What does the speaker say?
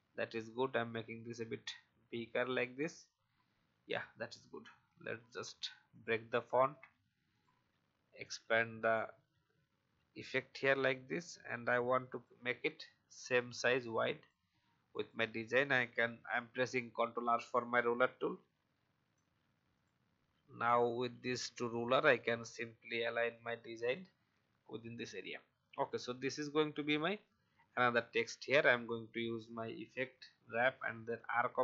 That is good. I'm making this a bit bigger like this. Yeah, that is good. Let's just break the font, expand the effect here like this, and I want to make it same size wide. With my design, I'm pressing Ctrl R for my ruler tool. Now with this to ruler, I can simply align my design within this area. Okay, so this is going to be my another text here. I'm going to use my effect wrap and then arc